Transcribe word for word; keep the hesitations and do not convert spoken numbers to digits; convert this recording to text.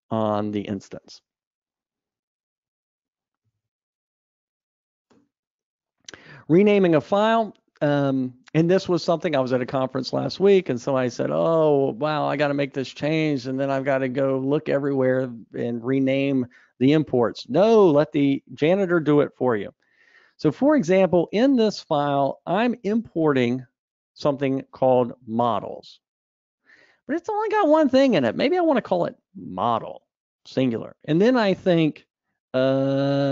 on the instance. Renaming a file. Um, and this was something, I was at a conference last week, and so I said, oh, wow, I got to make this change, and then I've got to go look everywhere and rename the imports. No, let the janitor do it for you. So for example, in this file, I'm importing something called models, but it's only got one thing in it. Maybe I want to call it model, singular. And then I think, uh,